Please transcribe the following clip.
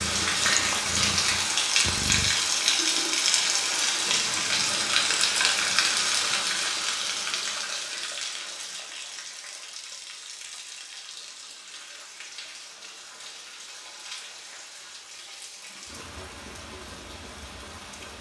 (no speech)